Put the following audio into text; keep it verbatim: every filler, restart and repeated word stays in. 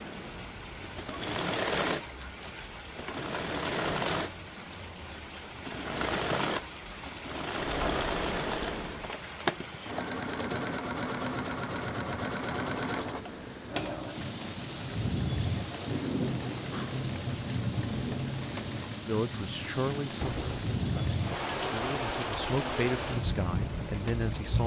The village was surely something. The smoke faded from the sky, and then as he saw